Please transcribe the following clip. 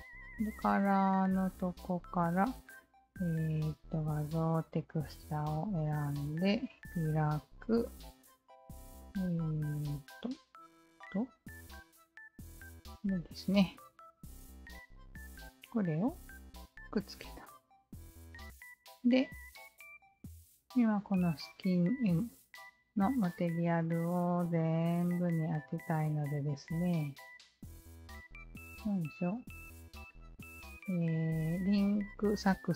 でカラーのとこから画像テクスチャーを選んで開く。これですね。これをくっつけた。で、今このスキンのマテリアルを全部に当てたいのでですね。よいしょ。リンク作